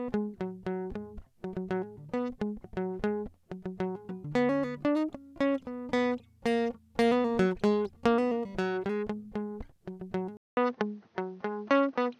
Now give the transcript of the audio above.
(no speech)